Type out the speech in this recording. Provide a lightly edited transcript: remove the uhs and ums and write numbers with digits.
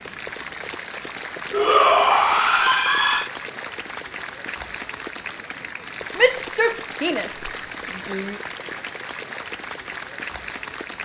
Mr. Penis.